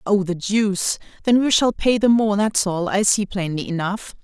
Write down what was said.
Oh, the deuce. Then we shall pay them more, that's all. I see plainly enough.